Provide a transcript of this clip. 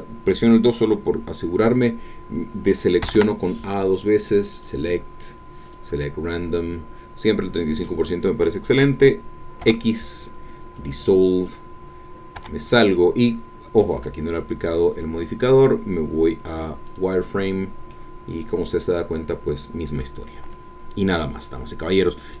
Presiono el 2 solo por asegurarme. Deselecciono con A 2 veces. Select random. Siempre el 35% me parece excelente. X, dissolve. Me salgo y, ojo, acá aquí no le he aplicado el modificador. Me voy a wireframe y como usted se da cuenta, pues misma historia. Y nada más, damas y caballeros.